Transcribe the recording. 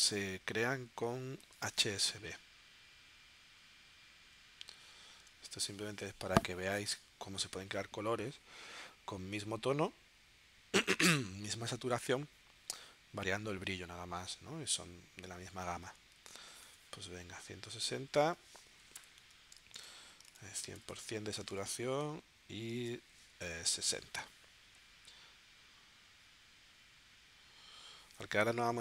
se crean con HSB. Esto simplemente es para que veáis cómo se pueden crear colores con mismo tono, misma saturación, variando el brillo nada más, ¿no? Y son de la misma gama. Pues venga, 160, es 100% de saturación y 60. Al que ahora no vamos